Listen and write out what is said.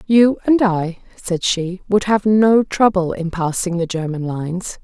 "You and I," said she, "would have no trouble in passing the German lines.